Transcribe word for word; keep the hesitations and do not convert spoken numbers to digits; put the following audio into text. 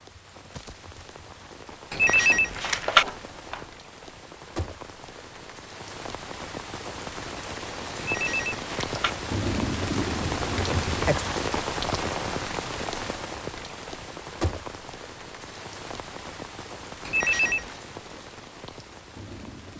(no speech)